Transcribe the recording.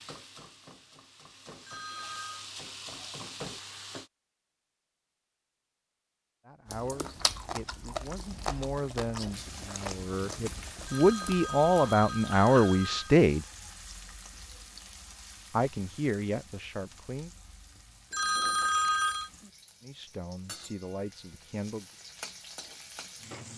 Hours. It wasn't more than an hour. It would be all about an hour we stayed. I can hear yet the sharp cling. Any stone, see the lights of the candle.